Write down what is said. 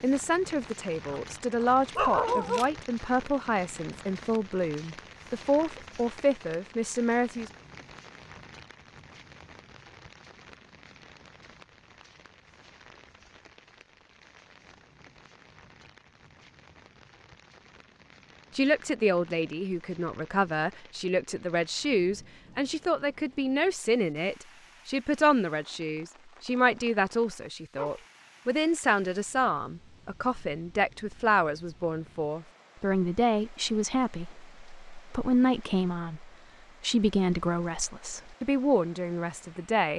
In the centre of the table stood a large pot of white and purple hyacinths in full bloom, the 4th or 5th of Mr. Merrithew's. She looked at the old lady who could not recover, she looked at the red shoes, and she thought there could be no sin in it. She had put on the red shoes. She might do that also, she thought. Within sounded a psalm. A coffin decked with flowers was borne forth. During the day she was happy, but when night came on, she began to grow restless. To be worn during the rest of the day,